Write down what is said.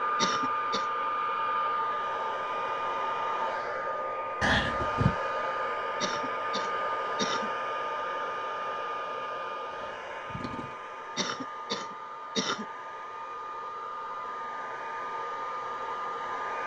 (no speech)